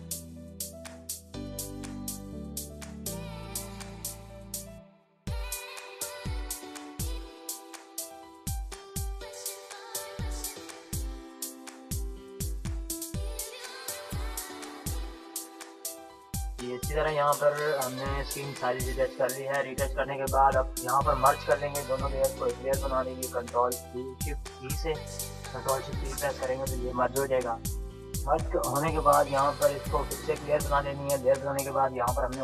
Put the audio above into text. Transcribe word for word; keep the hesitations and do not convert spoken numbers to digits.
इसी तरह यहाँ पर हमने स्क्रीन सारी रिटच कर ली है। रिटच करने के बाद अब यहाँ पर मर्ज कर लेंगे दोनों लेयर को, एक लेयर बना देंगे। कंट्रोल शिफ्ट ई से कंट्रोल शिफ्ट ई प्रेस करेंगे तो ये मर्ज हो जाएगा। मर्ज होने के बाद यहाँ पर इसको फिर से एक लेयर बना लेनी है। लेयर बनाने के बाद यहाँ पर हमने